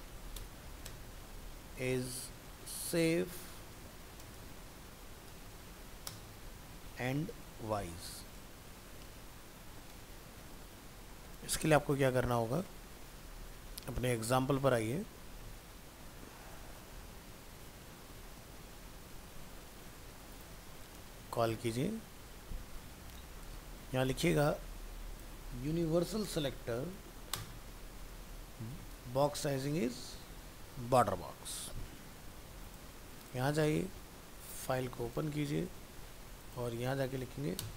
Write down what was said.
is safe and wise। इसके लिए आपको क्या करना होगा, अपने एग्जाम्पल पर आइए। कॉल कीजिए, यहाँ लिखिएगा universal selector box sizing is border box. यहाँ जाइए, फाइल को ओपन कीजिए और यहाँ जाके लिखेंगे